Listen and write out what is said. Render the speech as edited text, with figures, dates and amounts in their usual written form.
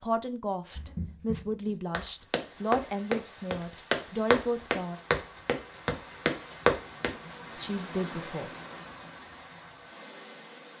Horton coughed. Miss Woodley blushed. Lord Elbridge sneered. Dorriforth thought she did before.